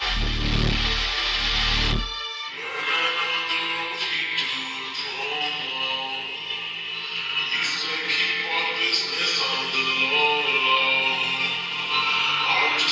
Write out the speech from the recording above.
(no speech)